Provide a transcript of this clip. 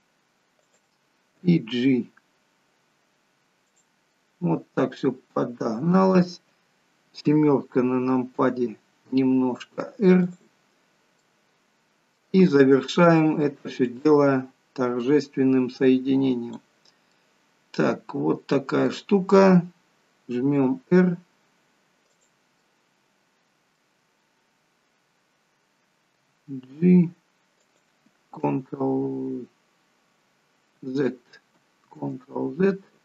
і G. Вот так все подогналось. Семерка на нампаде немножко R. И завершаем это все дело торжественным соединением. Так, вот такая штука. Жмем R. G. Ctrl-Z. Ctrl-Z.